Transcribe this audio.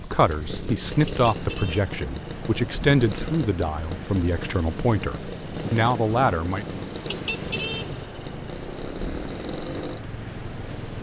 cutters, he snipped off the projection, which extended through the dial from the external pointer. Now the latter might